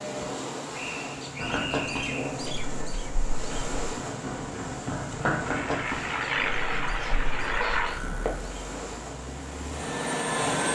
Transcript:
(no speech)